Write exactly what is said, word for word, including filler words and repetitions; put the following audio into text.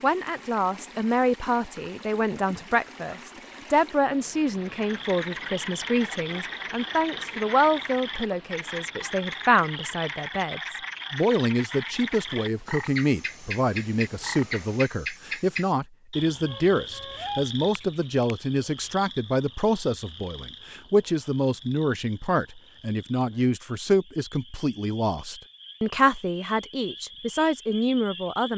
When at last, a merry party, they went down to breakfast, Deborah and Susan came forward with Christmas greetings and thanks for the well-filled pillowcases which they had found beside their beds. Boiling is the cheapest way of cooking meat, provided you make a soup of the liquor. If not, it is the dearest, as most of the gelatin is extracted by the process of boiling, which is the most nourishing part, and if not used for soup, is completely lost. And Kathy had each, besides innumerable other